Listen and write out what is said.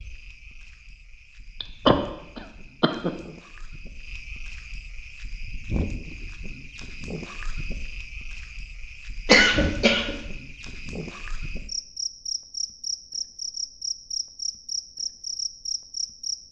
(no speech)